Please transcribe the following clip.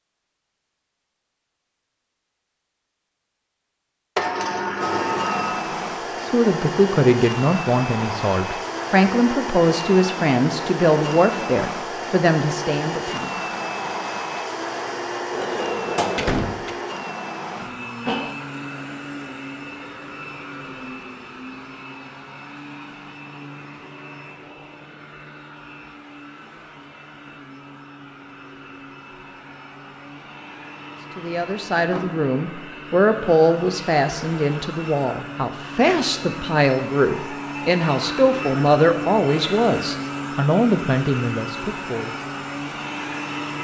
So the Thukukari did not want any salt. Franklin proposed to his friends to build a wharf there for them to stay in the town. To the other side of the room, where a pole was fastened into the wall. How fast the pile grew, and how skillful Mother always was. And all the plantain millers took hold.